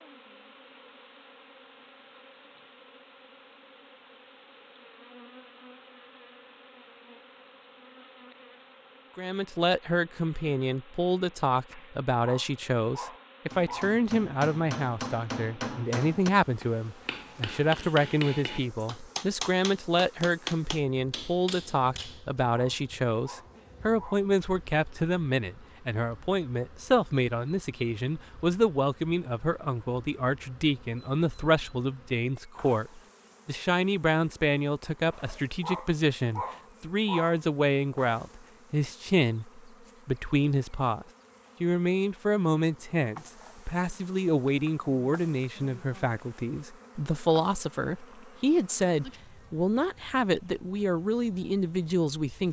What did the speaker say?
Gromit let her companion pull the talk about as she chose. If I turned him out of my house, Doctor, and anything happened to him, I should have to reckon with his people. Miss Gromit let her companion pull the talk about as she chose. Her appointments were kept to the minute, and her appointment, self-made on this occasion, was the welcoming of her uncle, the Archdeacon, on the threshold of Dane's Court. The shiny brown spaniel took up a strategic position 3 yards away and growled, his chin between his paws. She remained for a moment tense, passively awaiting coordination of her faculties. The philosopher, he had said, will not have it that we are really the individuals we think